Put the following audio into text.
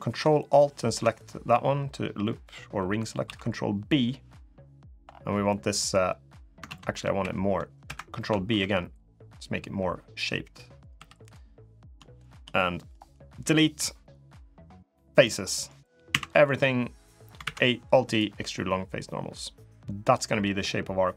Control-Alt and select that one to loop or ring select. Control-B. And we want this, actually I want it more. Control-B again. Let's make it more shaped. And delete faces. Everything Alt-E, extrude long face normals. That's going to be the shape of our